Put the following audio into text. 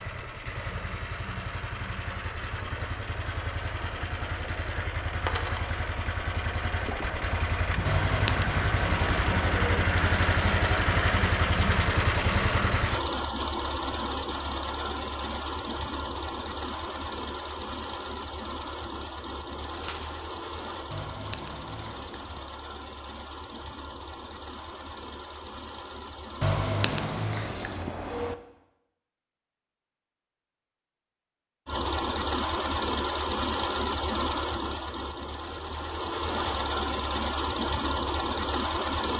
(no speech)